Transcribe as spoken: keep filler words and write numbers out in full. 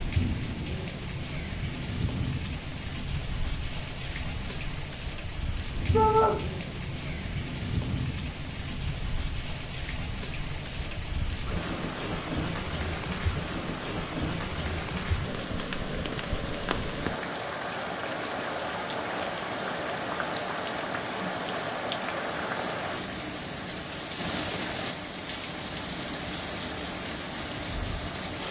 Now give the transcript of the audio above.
(no speech)